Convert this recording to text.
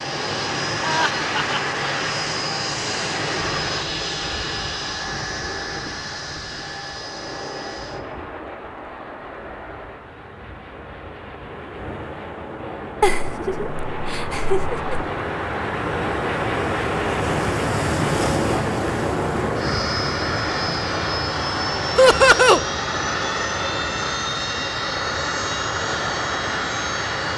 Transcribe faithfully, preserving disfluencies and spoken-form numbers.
(no speech)